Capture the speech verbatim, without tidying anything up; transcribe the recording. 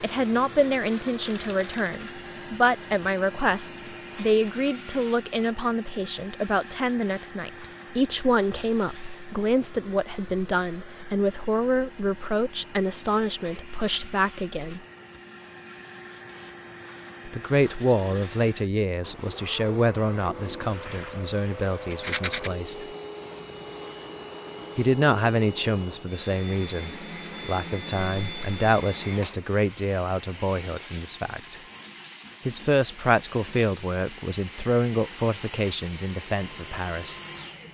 It had not been their intention to return, but, at my request, they agreed to look in upon the patient about ten the next night. Each one came up, glanced at what had been done, and with horror, reproach, and astonishment pushed back again. The great war of later years was to show whether or not this confidence in his own abilities was misplaced. He did not have any chums for the same reason, lack of time, and doubtless he missed a great deal out of boyhood from this fact. His first practical field work was in throwing up fortifications in defence of Paris.